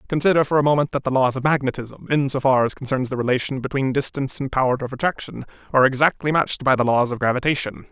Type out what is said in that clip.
Consider for a moment that the laws of magnetism, insofar as concerns the relation between distance and power of attraction, are exactly matched by the laws of gravitation.